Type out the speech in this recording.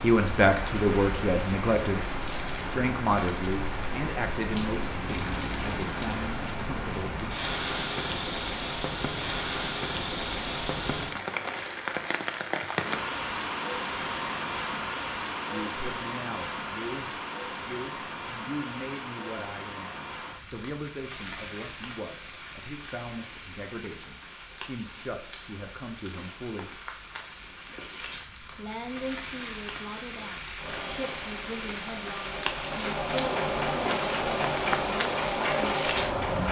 He went back to the work he had neglected, drank moderately, and acted in most cases as a sound, sensible people. You put me out. You made me what I am. The realization of what he was, of his foulness and degradation, seemed just to have come to him fully. Land and sea were blotted out, ships were driven headlong, and sails were